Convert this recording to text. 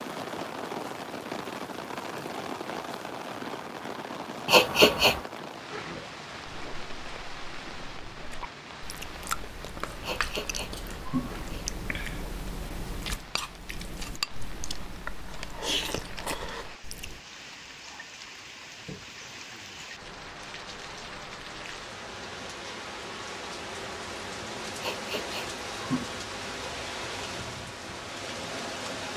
(no speech)